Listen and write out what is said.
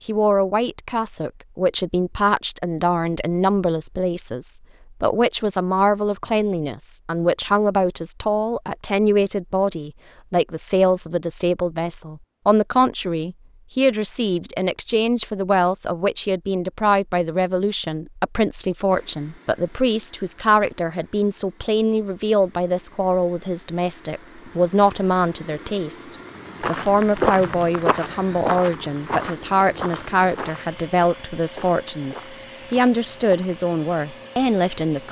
He wore a white cassock, which had been patched and darned in numberless places, but which was a marvel of cleanliness, and which hung about his tall, attenuated body like the sails of a disabled vessel. On the contrary, he had received, in exchange for the wealth of which he had been deprived by the Revolution, a princely fortune. But the priest, whose character had been so plainly revealed by this quarrel with his domestic, was not a man to their taste. The former ploughboy was of humble origin, but his heart and his character had developed with his fortunes. He understood his own worth. Ben left in the